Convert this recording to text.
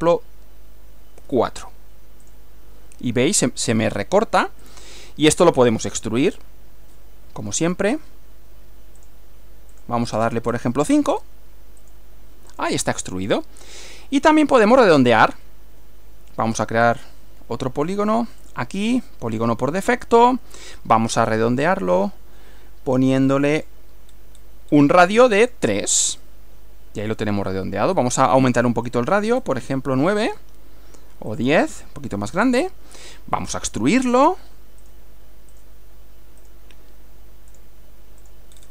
ejemplo 4. Y veis, se me recorta. Y esto lo podemos extruir, como siempre. Vamos a darle, por ejemplo, 5. Ahí está extruido. Y también podemos redondear. Vamos a crear otro polígono. Aquí, polígono por defecto. Vamos a redondearlo poniéndole un radio de 3. Y ahí lo tenemos redondeado. Vamos a aumentar un poquito el radio, por ejemplo 9 o 10, un poquito más grande. Vamos a extruirlo.